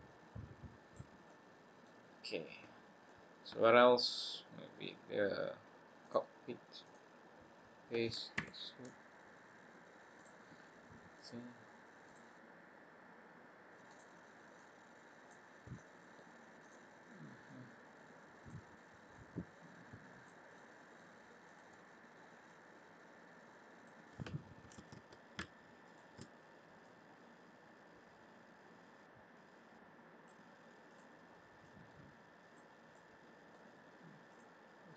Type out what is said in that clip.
Okay, so what else? Maybe the cockpit. Paste.